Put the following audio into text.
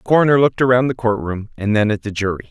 Coroner looked around the courtroom and then at the jury.